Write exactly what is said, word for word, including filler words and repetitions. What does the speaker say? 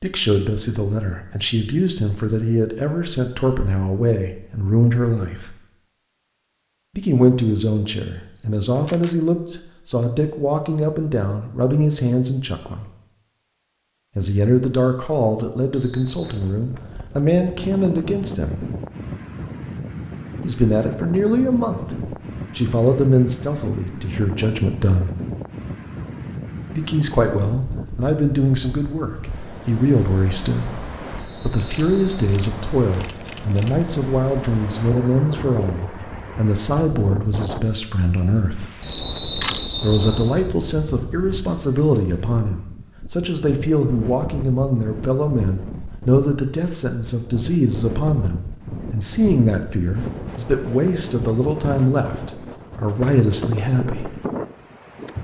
Dick showed Bessie the letter, and she abused him for that he had ever sent Torpenhow away and ruined her life. Dickie went to his own chair, and as often as he looked, saw Dick walking up and down, rubbing his hands and chuckling. As he entered the dark hall that led to the consulting room, a man cannoned against him. He's been at it for nearly a month. She followed the men stealthily to hear judgment done. Dickie's quite well, and I've been doing some good work. He reeled where he stood. But the furious days of toil and the nights of wild dreams made amends for all, and the sideboard was his best friend on earth. There was a delightful sense of irresponsibility upon him, such as they feel who, walking among their fellow men, know that the death sentence of disease is upon them, and seeing that fear, is but waste of the little time left, are riotously happy.